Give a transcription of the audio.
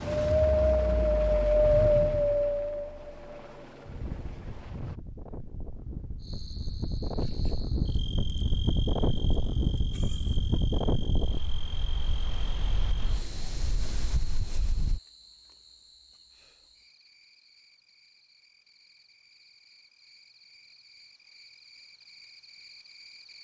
(no speech)